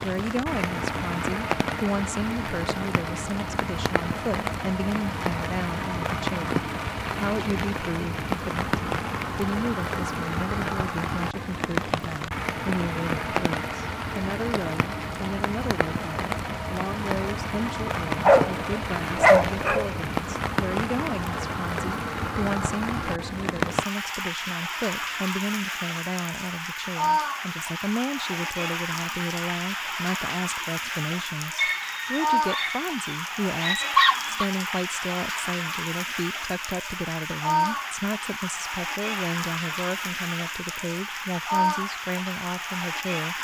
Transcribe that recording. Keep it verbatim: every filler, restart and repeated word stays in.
Where are you going? asked Phronsie, who on seeing the person knew there was some expedition on foot, and beginning to clamber down out of the chair. How it would be proved, he could not tell, but he knew that this would inevitably be going to conclude for them when he awaited the police. Another row, and then another row followed, long rows and short rows, with good grass and good foregrounds. Where are you going? asked Phronsie, who on seeing the person knew there was some expedition on foot, and beginning to clamber down out of the chair. And just like a man, she retorted with a happy little laugh, not to ask for explanations. Where'd you get Phronsie? he asked, standing quite still outside with her little feet tucked up to get out of the rain. Snot said Missus Pepper, laying down her work and coming up to the cage, while Phronsie, scrambling off from her chair,